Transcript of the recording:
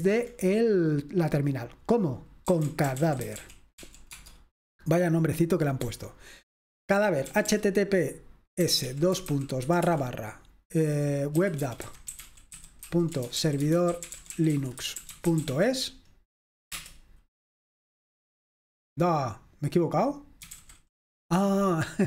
de la terminal. ¿Cómo? Con cadáver. Vaya nombrecito que le han puesto. Cadáver https://webdapp.servidorlinux.es. Me he equivocado.